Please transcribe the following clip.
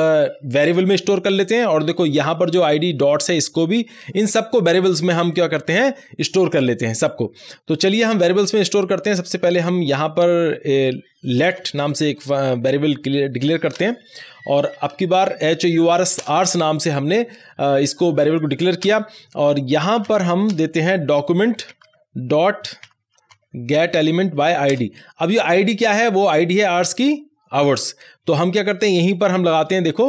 Variable में store कर लेते हैं। और देखो यहाँ पर जो आईडी डॉट्स है इसको भी, इन सबको वेरिएबल्स में हम क्या करते हैं, स्टोर कर लेते हैं सबको। तो चलिए हम वेरिएबल्स में स्टोर करते हैं। सबसे पहले हम यहाँ पर लेट नाम से एक वेरिएबल डिक्लेयर करते हैं और अब की बार HURS नाम से हमने इसको वेरिएबल को डिक्लेयर किया। और यहाँ पर हम देते हैं document dot gate element by ID. अब ये आईडी क्या है, वो आईडी है आवर्स की, आवर्स। तो हम क्या करते हैं, यहीं पर हम लगाते हैं, देखो